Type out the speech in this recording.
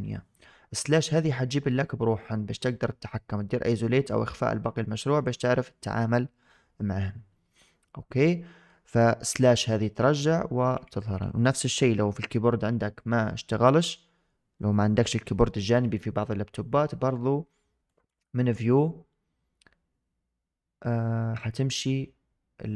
سلاش هذه حتجيب لك بروحهن باش تقدر تتحكم، تدير ايزوليت او اخفاء الباقي المشروع باش تعرف تتعامل معهن. اوكي، فسلاش هذه ترجع وتظهر. ونفس الشيء لو في الكيبورد عندك ما اشتغلش، لو ما عندكش الكيبورد الجانبي في بعض اللابتوبات، برضو من فيو حتمشي